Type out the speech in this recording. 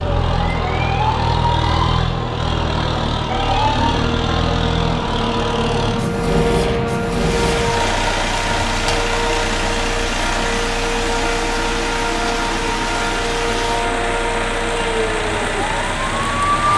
(no speech)